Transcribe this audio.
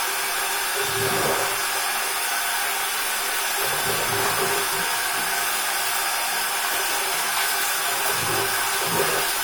(no speech)